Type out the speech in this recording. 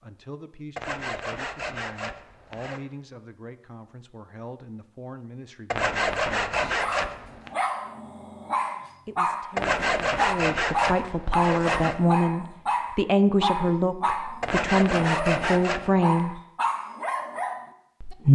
Until the peace treaty was ready to end, all meetings of the Great Conference were held in the Foreign Ministry building in Paris. It was terrible, the frightful pallor of that woman, the anguish of her look, the trembling of her whole frame.